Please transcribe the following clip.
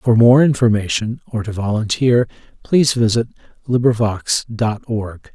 For more information or to volunteer, please visit LibriVox.org.